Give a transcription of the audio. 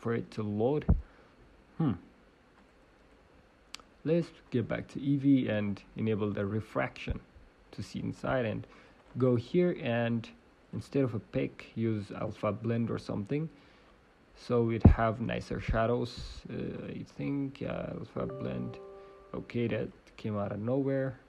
for it to load. Let's get back to Eevee and enable the refraction to see inside, and go here, and instead of a pick, use alpha blend or something, so it have nicer shadows. I think alpha blend. Okay, that came out of nowhere.